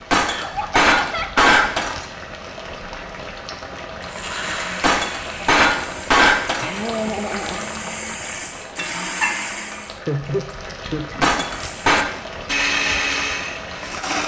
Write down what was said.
(no speech)